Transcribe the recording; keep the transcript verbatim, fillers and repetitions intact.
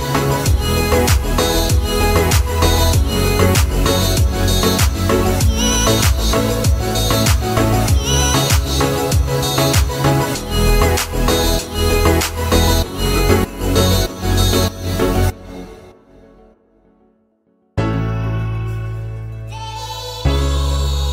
(no speech)